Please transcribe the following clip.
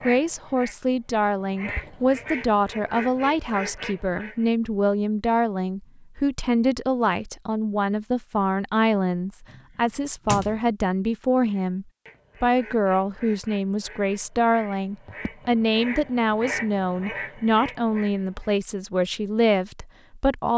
Grace Horsley Darling was the daughter of a lighthouse keeper named William Darling, who tended a light on one of the Farne Islands, as his father had done before him, by a girl whose name was Grace Darling, a name that now is known not only in the places where she lived, but also